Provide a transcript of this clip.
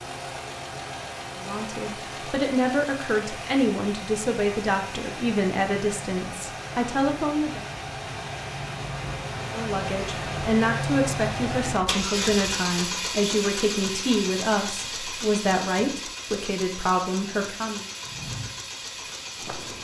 But it never occurred to anyone to disobey the doctor, even at a distance. I telephoned the doctor for luggage and not to expect you herself until dinner time, as you were taking tea with us. Was that right? Complicated problem, her comment.